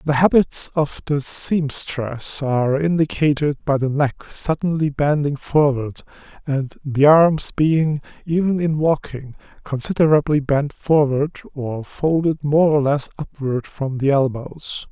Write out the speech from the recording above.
The habits of the seamstress are indicated by the neck suddenly bending forward and the arms being, even in walking, considerably bent forward or folded more or less upward from the elbows.